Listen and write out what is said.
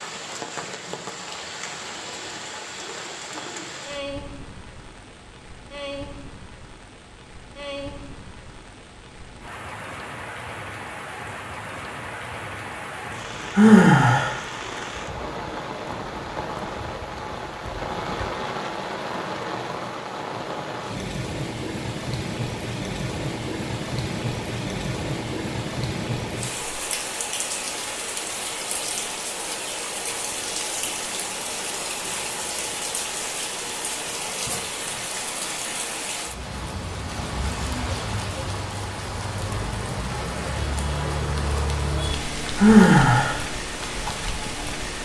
(no speech)